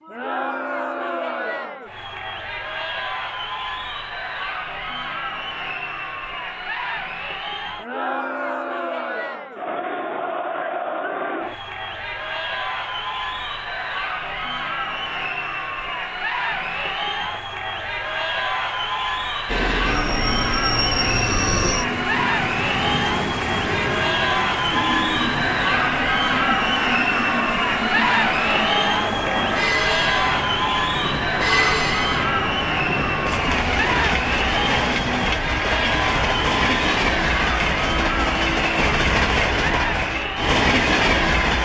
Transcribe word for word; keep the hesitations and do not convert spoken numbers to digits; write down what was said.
(no speech)